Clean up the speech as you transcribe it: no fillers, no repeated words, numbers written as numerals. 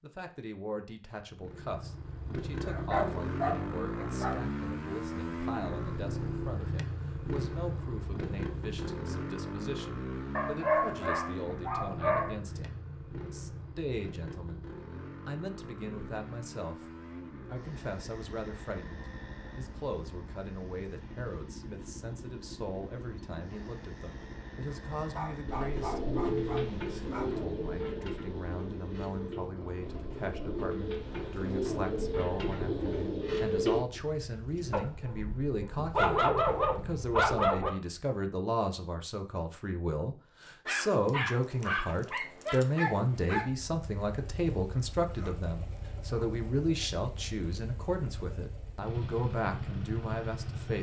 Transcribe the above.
The fact that he wore detachable cuffs, which he took off like paperwork and stacked in a glistening pile on the desk in front of him, was no proof of innate viciousness of disposition, but it prejudiced the old Etonian against him. "Stay, gentlemen. I meant to begin with that myself. I confess I was rather frightened. His clothes were cut in a way that harrowed Smith's sensitive soul every time he looked at them. It has caused me the greatest inconvenience," he told Mike, drifting round in a melancholy way to the cash department during a slack spell one afternoon. "And as all choice and reasoning can be really calculated, because there will some day be discovered the laws of our so-called free will, so, joking apart, there may one day be something like a table constructed of them, so that we really shall choose in accordance with it. I will go back and do my best to face